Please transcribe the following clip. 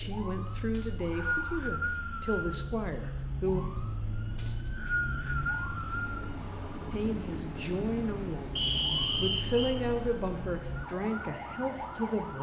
She went through the day pretty well, till the squire, who paid his join alone, with filling out a bumper, drank a health to the bride.